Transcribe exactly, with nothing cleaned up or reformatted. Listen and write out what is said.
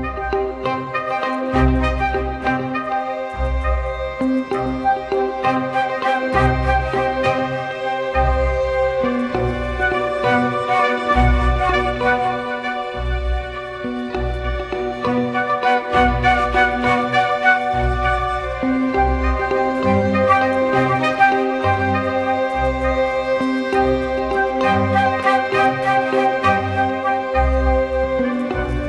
(no speech)